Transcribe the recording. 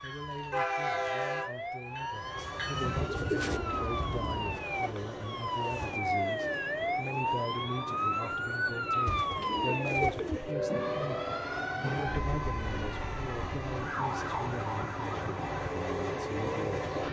Civilization one after another. The robots began to replace dive, cholera, and every other disease. Many died immediately after being brought in. Their males were pierced in half. The look of agony on those poor, dying faces will never be forgotten. They were not civil beings.